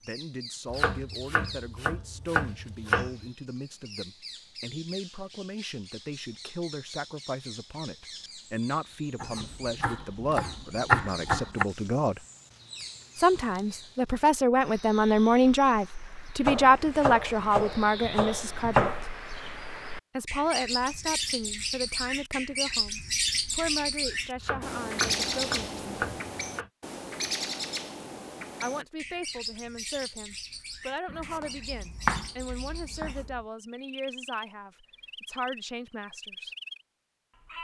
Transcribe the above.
Then did Saul give order that a great stone should be rolled into the midst of them, and he made proclamation that they should kill their sacrifices upon it, and not feed upon the flesh with the blood, for that was not acceptable to God. Sometimes the professor went with them on their morning drive, to be dropped at the lecture hall with Margaret and Mrs. Carteret. As Paula at last stopped singing, for the time had come to go home, poor Marguerite stretched out her arms like a spoken to I want to be faithful to him and serve him, but I don't know how to begin, and when one has served the devil as many years as I have, it's hard to change masters.